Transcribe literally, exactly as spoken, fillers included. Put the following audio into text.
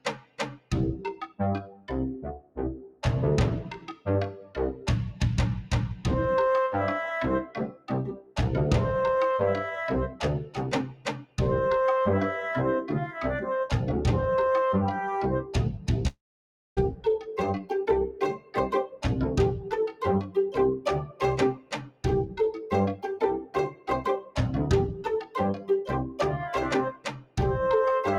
(no speech)